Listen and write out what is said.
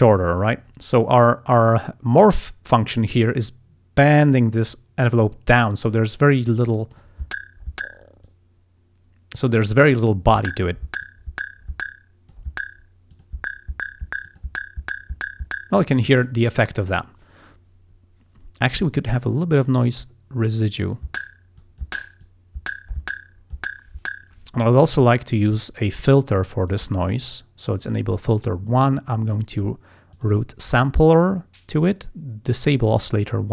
shorter, right? So our morph function here is bending this envelope down, so there's very little body to it. Well, you can hear the effect of that. Actually, we could have a little bit of noise residue. And I would also like to use a filter for this noise. So it's enable filter 1. I'm going to route sampler to it, disable oscillator 1.